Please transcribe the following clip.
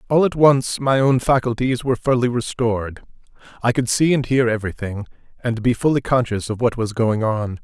All at once my own faculties were fully restored. I could see and hear everything, and be fully conscious of what was going on.